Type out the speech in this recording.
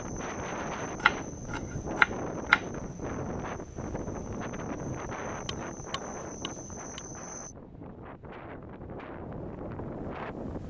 (no speech)